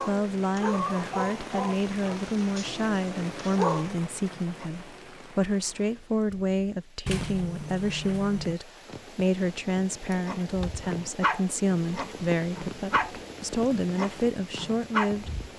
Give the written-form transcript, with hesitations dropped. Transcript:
Love lying in her heart had made her a little more shy than formerly in seeking him, but her straightforward way of taking whatever she wanted made her transparent little attempts at concealment very pathetic. She told him in a fit of short-lived,